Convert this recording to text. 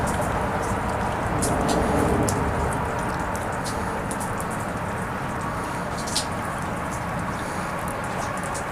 (no speech)